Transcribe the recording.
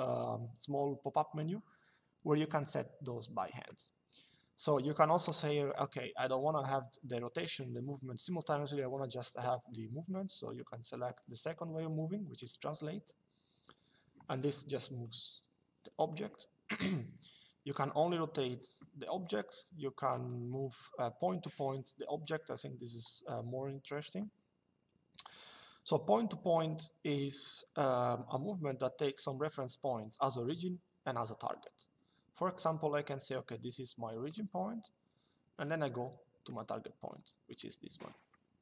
small pop-up menu where you can set those by hand. So you can also say, okay, I don't want to have the rotation, the movement simultaneously, I want to just have the movement. So you can select the second way of moving, which is translate. And this just moves the object. You can only rotate the object. You can move point to point the object. I think this is more interesting. So point to point is a movement that takes some reference points as a origin and as a target. For example, I can say, okay, this is my origin point, and then I go to my target point, which is this one.